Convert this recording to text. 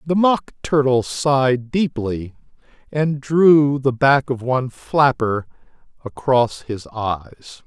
The Mock Turtle sighed deeply and drew the back of one flapper across his eyes.